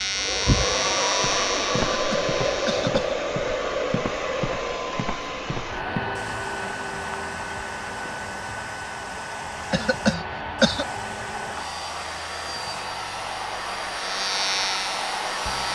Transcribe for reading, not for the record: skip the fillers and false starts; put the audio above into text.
(no speech)